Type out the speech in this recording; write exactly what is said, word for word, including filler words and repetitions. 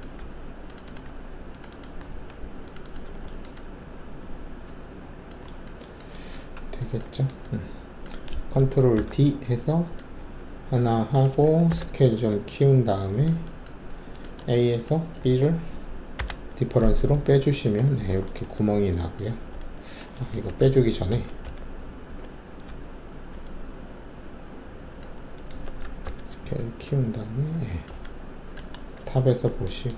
되겠죠? 음. 컨트롤 D 해서 하나 하고 스케일 좀 키운 다음에 A에서 B를 디퍼런스로 빼주시면 네, 이렇게 구멍이 나고요. 아, 이거 빼주기 전에 스케일 키운 다음에 네, 탑에서 보시고